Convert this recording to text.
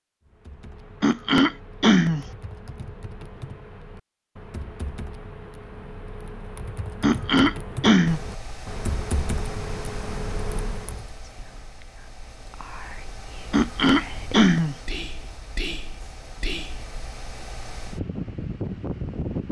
(no speech)